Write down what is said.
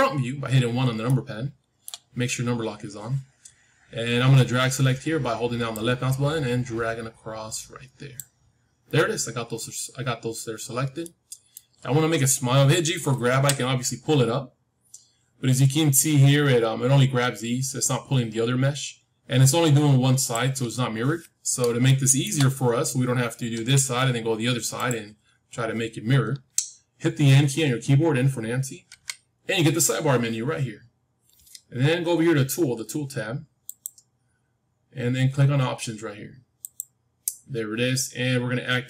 front view by hitting 1 on the number pad. Make sure number lock is on. And I'm going to drag select here by holding down the left mouse button and dragging across right there. There it is. I got those there selected. I want to make a smile. Hit G for grab. I can obviously pull it up. But as you can see here, it only grabs these. It's not pulling the other mesh. And it's only doing one side, so it's not mirrored. So to make this easier for us, we don't have to do this side and then go the other side and try to make it mirror. Hit the N key on your keyboard, N for Nancy. And you get the sidebar menu right here. And then go over here to Tool, the Tool tab. And then click on Options right here. There it is. And we're going to activate